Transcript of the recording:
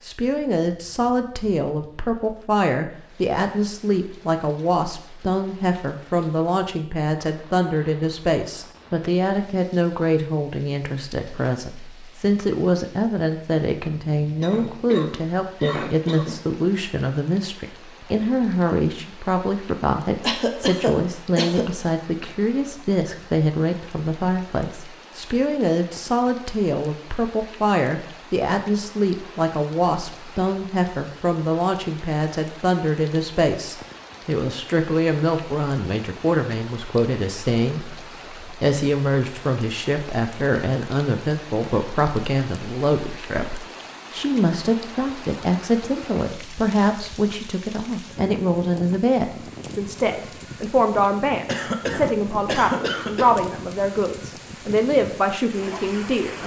Spewing a solid tail of purple fire, the Atlas leaped like a wasp-stung heifer from the launching pads and thundered into space. But the attic had no great holding interest at present, since it was evident that it contained no clue to help them in the solution of the mystery. In her hurry she probably forgot, said Joyce, leaning beside the curious disc they had raked from the fireplace. Spewing a solid tail of purple fire, the Atlas leaped like a wasp-stung heifer from the launching pads and thundered into space. "It was strictly a milk run," Major Quartermain was quoted as saying, as he emerged from his ship after an uneventful but propaganda-loaded trip. "She must have dropped it accidentally, perhaps, when she took it off, and it rolled under the bed instead, and formed armed bands, setting upon travelers and robbing them of their goods. And they lived by shooting the king's deer